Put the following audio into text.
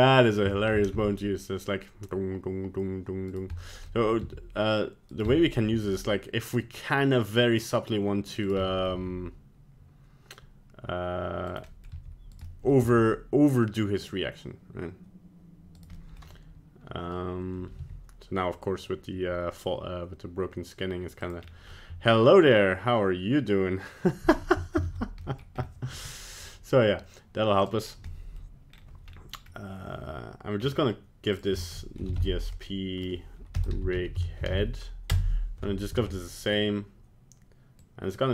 That is a hilarious bone to use. It's like dung, dung, dung, dung, dung. So the way we can use this, like if we kind of very subtly want to overdo his reaction, right? So now, of course, with the broken skinning, it's kind of, hello there, how are you doing? So yeah, that'll help us. And we're just gonna give this DSP rig head, and just give this the same, and it's gonna